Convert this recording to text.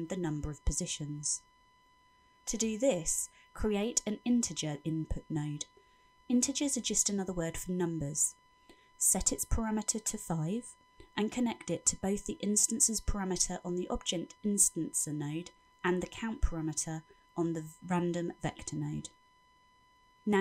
the number of positions. To do this, create an integer input node. Integers are just another word for numbers. Set its parameter to 5 and connect it to both the instances parameter on the object instancer node and the count parameter on the random vector node.